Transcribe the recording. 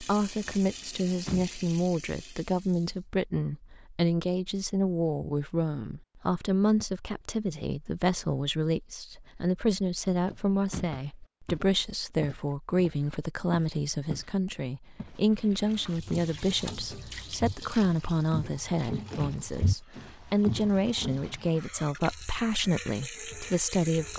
Arthur commits to his nephew Mordred the government of Britain and engages in a war with Rome. After months of captivity, the vessel was released, and the prisoners set out for Marseille. Dubricius, therefore, grieving for the calamities of his country, in conjunction with the other bishops, set the crown upon Arthur's head, Laurence says, and the generation which gave itself up passionately to the study of